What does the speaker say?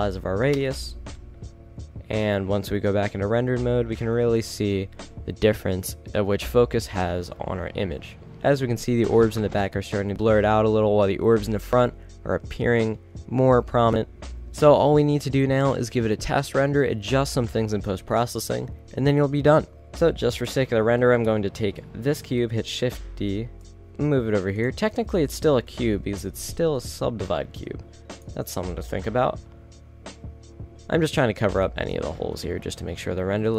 size of our radius. And once we go back into rendered mode, we can really see the difference of which focus has on our image. As we can see, the orbs in the back are starting to blur it out a little, while the orbs in the front are appearing more prominent. So all we need to do now is give it a test render, adjust some things in post-processing, and then you'll be done. So just for sake of the render, I'm going to take this cube, hit Shift D, move it over here. Technically it's still a cube because it's still a subdivide cube. That's something to think about. I'm just trying to cover up any of the holes here just to make sure the render